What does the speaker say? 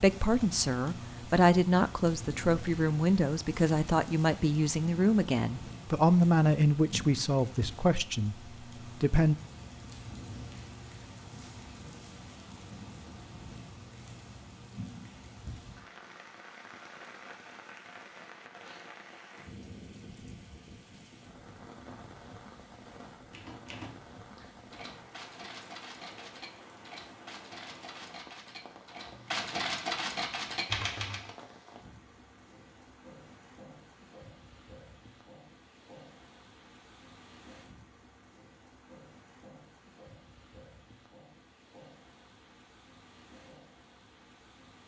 "Beg pardon, sir, but I did not close the trophy room windows because I thought you might be using the room again." But on the manner in which we solve this question depend...